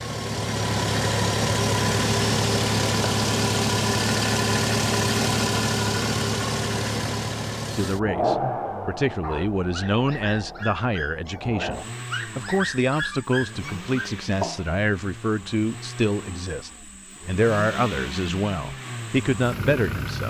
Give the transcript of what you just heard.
to the race, particularly what is known as the higher education. Of course, the obstacles to complete success that I have referred to still exist, and there are others as well. He could not better himself